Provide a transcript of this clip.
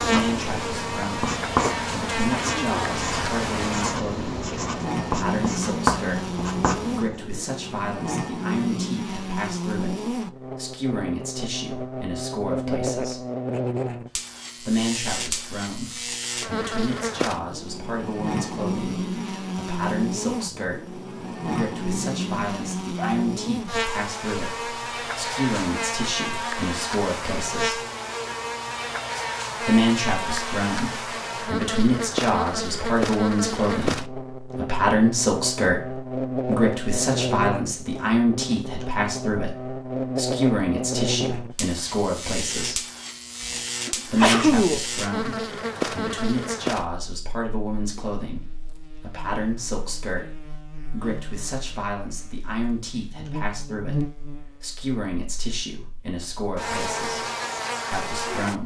main tracks around the next job, targeting a patterned silk skirt, gripped with such violence that the iron teeth passed through it, skewering its tissue in a score of places. The man-trap was thrown, and between its jaws was part of a woman's clothing, a patterned silk skirt, gripped with such violence that the iron teeth passed through it, skewering its tissue in a score of places. The man-trap was thrown, and between its jaws was part of a woman's clothing, a patterned silk skirt, gripped with such violence that the iron teeth had passed through it, skewering its tissue in a score of places. The man-trap was thrown, and between its jaws was part of a woman's clothing, a patterned silk skirt, gripped with such violence that the iron teeth had passed through it, skewering its tissue in a score of places. That was thrown.